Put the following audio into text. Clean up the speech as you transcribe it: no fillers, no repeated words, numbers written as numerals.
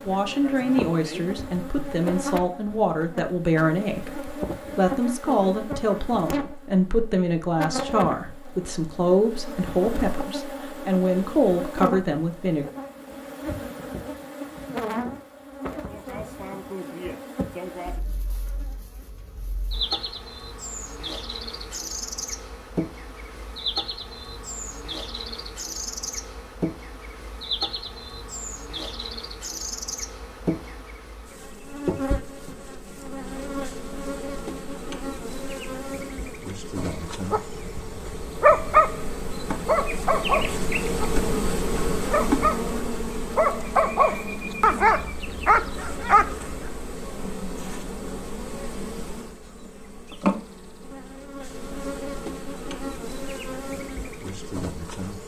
Wash and drain the oysters and put them in salt and water that will bear an egg. Let them scald till plump and put them in a glass jar with some cloves and whole peppers, and when cold, cover them with vinegar.